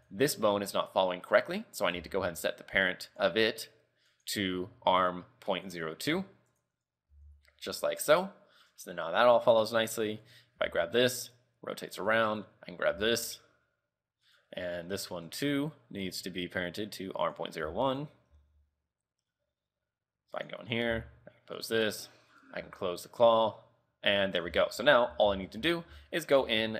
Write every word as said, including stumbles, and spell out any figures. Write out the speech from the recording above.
This bone is not following correctly, so I need to go ahead and set the parent of it to arm zero point zero two, just like so. So now that all follows nicely. If I grab this, rotates around, I can grab this, and this one too needs to be parented to arm zero point zero one. So I can go in here, I can pose this, I can close the claw, and there we go. So now all I need to do is go in